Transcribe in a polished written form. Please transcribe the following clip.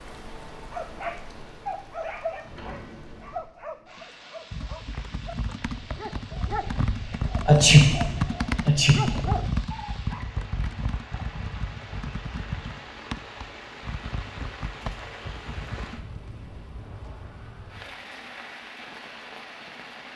Achoo.